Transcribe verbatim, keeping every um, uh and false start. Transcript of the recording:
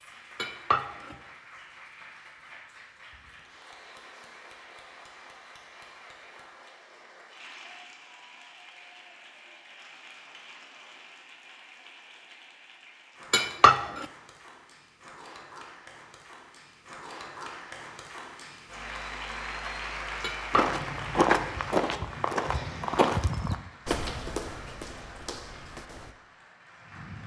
(no speech)